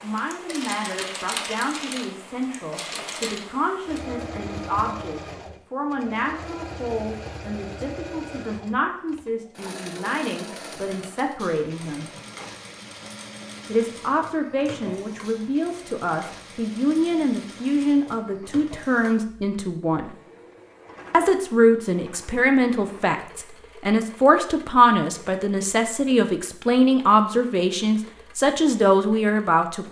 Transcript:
mind and matter brought down to the essential, so the consciousness and the object form a natural whole, and the difficulty does not consist in uniting, but in separating them. It is observation which reveals to us the union and the fusion of the two terms into one. It has its roots in experimental facts, and is forced upon us by the necessity of explaining observations such as those we are about to